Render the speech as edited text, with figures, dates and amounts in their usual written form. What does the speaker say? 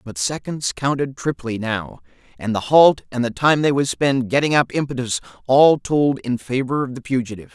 But seconds counted triply now, and the halt and the time they would spend getting up impetus all told in favor of the fugitive.